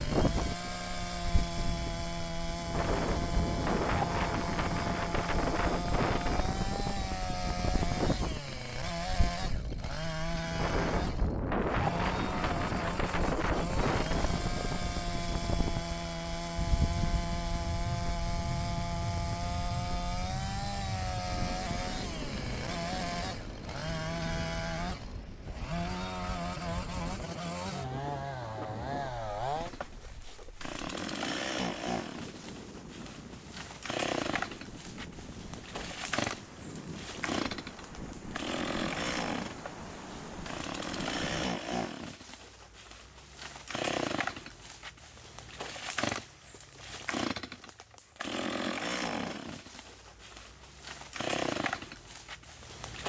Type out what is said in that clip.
(no speech)